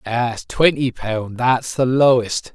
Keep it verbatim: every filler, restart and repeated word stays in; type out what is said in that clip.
At twenty pounds, that's the lowest.